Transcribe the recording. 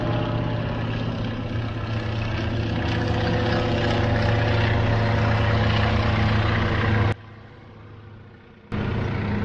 (no speech)